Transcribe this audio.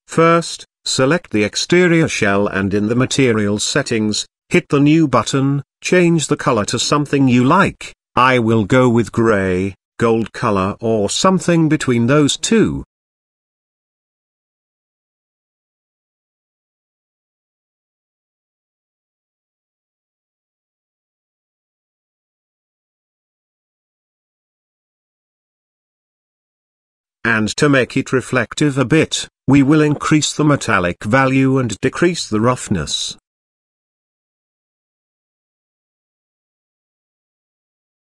First, select the exterior shell and in the material settings, hit the new button, change the color to something you like. I will go with gray, gold color or something between those two. And to make it reflective a bit, we will increase the metallic value and decrease the roughness.